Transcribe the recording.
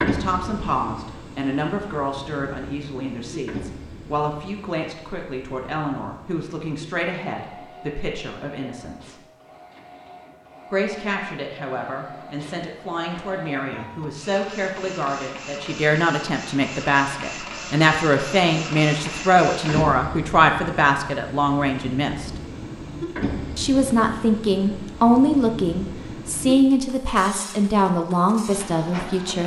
Miss Thompson paused, and a number of girls stirred uneasily in their seats, while a few glanced quickly toward Eleanor, who was looking straight ahead, the picture of innocence. Grace captured it, however, and sent it flying toward Miriam, who was so carefully guarded that she dared not attempt to make the basket, and after a feint managed to throw it to Nora, who tried for the basket at long range and missed. She was not thinking, only looking, seeing into the past and down the long vista of her future.